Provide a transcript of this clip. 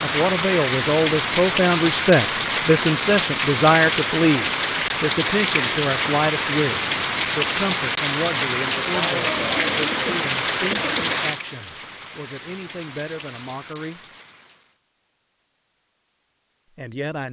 Of what avail was all this profound respect, this incessant desire to please, this attention to our slightest wish, this comfort and luxury and splendor, this freedom of speech and action? Was it anything better than a mockery? And yet I